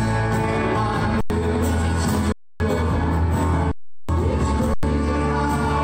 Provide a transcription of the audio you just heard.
(no speech)